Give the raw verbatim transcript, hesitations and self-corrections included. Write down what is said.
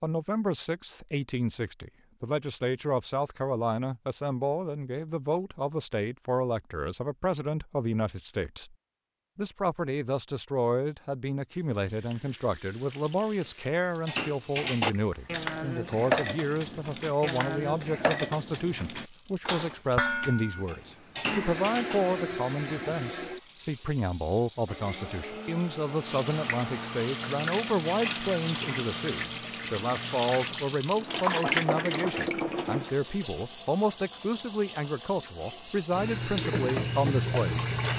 On November sixth, eighteen sixty, the legislature of South Carolina assembled and gave the vote of the state for electors of a President of the United States. This property thus destroyed had been accumulated and constructed with laborious care and skillful ingenuity in the course of years to fulfill one of the objects of the Constitution, which was expressed in these words: to provide for the common defense. See Preamble of the Constitution. Streams of the southern Atlantic states ran over wide plains into the sea. Their last falls were remote from ocean navigation, and their people, almost exclusively agricultural, resided principally on this plain.